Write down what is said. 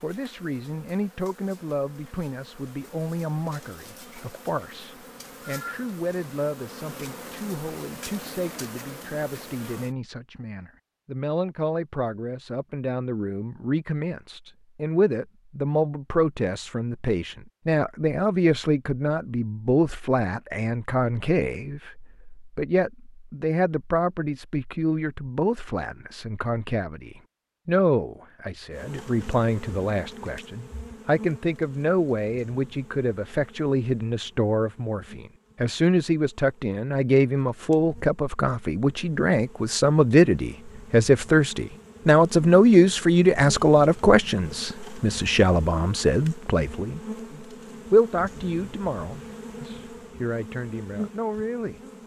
For this reason, any token of love between us would be only a mockery, a farce. And true wedded love is something too holy, too sacred to be travestied in any such manner. The melancholy progress up and down the room recommenced, and with it, the mumbled protests from the patient. Now, they obviously could not be both flat and concave, but yet they had the properties peculiar to both flatness and concavity. No, I said, replying to the last question. I can think of no way in which he could have effectually hidden a store of morphine. As soon as he was tucked in, I gave him a full cup of coffee, which he drank with some avidity, as if thirsty. Now, it's of no use for you to ask a lot of questions, Mrs. Schallibaum said, playfully. We'll talk to you tomorrow. Here I turned him round. No, really.